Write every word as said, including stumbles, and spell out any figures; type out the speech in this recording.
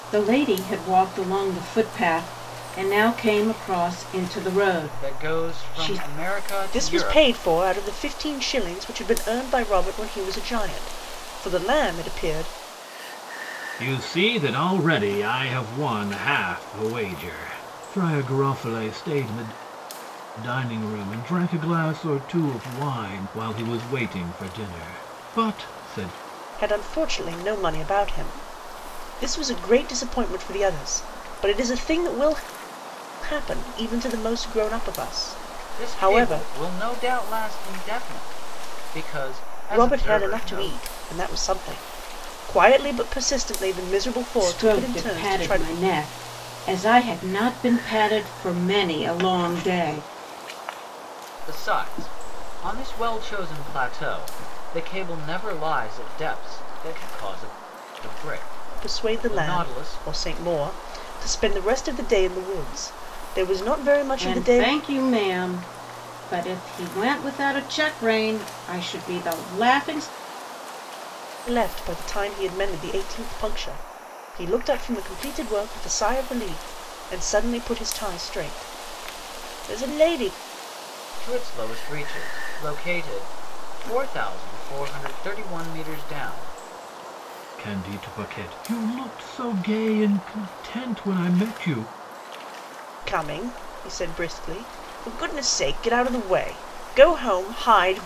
The lady had walked along the footpath and now came across into the road. That goes from she, America to This Europe. was paid for out of the fifteen shillings which had been earned by Robert when he was a giant. For the lamb, it appeared. You see that already I have won half the wager. Friar Garofalo stayed in the dining room and drank a glass or two of wine while he was waiting for dinner. But, said had unfortunately no money about him. This was a great disappointment for the others, but it is a thing that will happen even to the most grown-up of us. This However, will no doubt last indefinitely, because Robert had enough to eat, and that was something. Quietly but persistently, the miserable four took it in turns to try to my neck, as I had not been patted for many a long day. Besides, on this well-chosen plateau, the cable never lies at depths that can cause it to break. Persuade the, the Lamb, or Saint Maur, to spend the rest of the day in the woods. There was not very much and of the day... thank you, ma'am, but if he went without a check-rein, I should be the laughing... left by the time he had mended the eighteenth puncture. He looked up from the completed work with a sigh of relief, and suddenly put his tie straight. There's a lady... to its lowest reaches, located four thousand four hundred thirty-one meters down. Candide Paquette, you looked so gay and content when I met you. Coming, he said briskly. For goodness sake, get out of the way. Go home, hide,